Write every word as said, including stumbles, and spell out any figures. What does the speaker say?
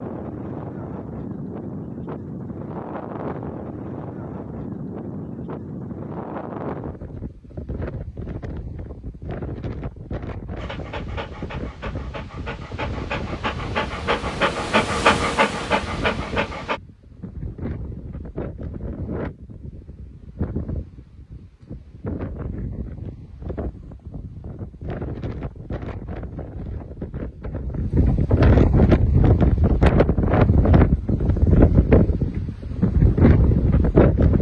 (no speech)